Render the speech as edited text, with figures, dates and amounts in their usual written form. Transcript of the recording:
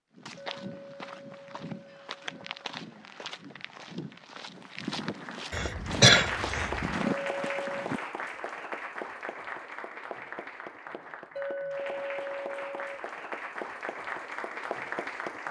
(no speech)